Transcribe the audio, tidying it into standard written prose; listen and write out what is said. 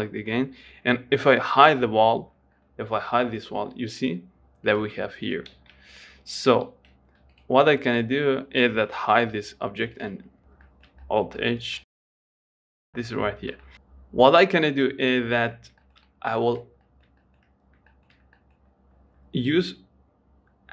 again, and if I hide the wall, if I hide this wall, you see that we have here. So what I can do is that hide this object and Alt H. This is right here. What I can do is that I will use